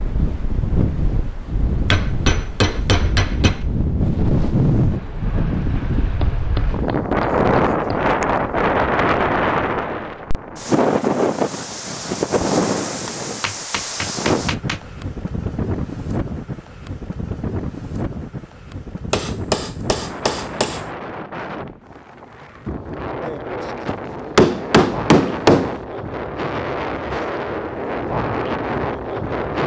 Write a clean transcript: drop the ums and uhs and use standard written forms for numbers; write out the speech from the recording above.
(no speech)